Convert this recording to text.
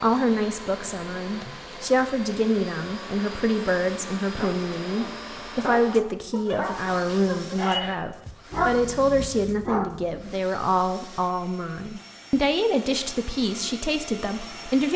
All her nice books are mine. She offered to give me them, and her pretty birds, and her pony Minnie, if I would get the key of our room and let her out. But I told her she had nothing to give. They were all mine. When Diana dished the peas, she tasted them, and